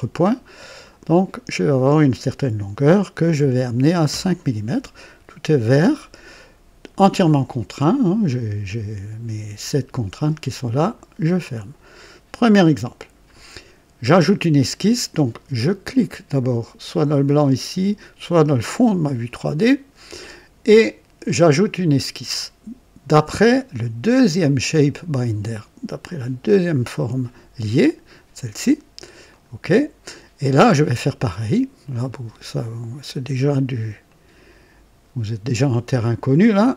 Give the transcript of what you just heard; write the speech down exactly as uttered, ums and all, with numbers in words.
point. Donc je vais avoir une certaine longueur que je vais amener à cinq millimètres. Tout est vert, entièrement contraint. Hein. J'ai mes sept contraintes qui sont là, je ferme. Premier exemple. J'ajoute une esquisse, donc je clique d'abord soit dans le blanc ici, soit dans le fond de ma vue trois D, et j'ajoute une esquisse. D'après le deuxième shape binder, d'après la deuxième forme liée, celle-ci, ok, et là je vais faire pareil, là c'est déjà du, vous êtes déjà en terrain connu là,